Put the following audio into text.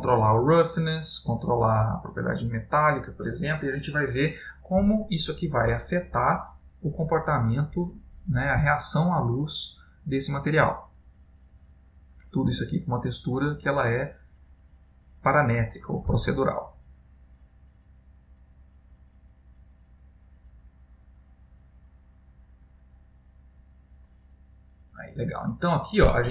controlar o roughness, controlar a propriedade metálica, por exemplo, e a gente vai ver como isso aqui vai afetar o comportamento, né, a reação à luz desse material. Tudo isso aqui com uma textura que ela é paramétrica ou procedural. Aí, legal. Então aqui, ó,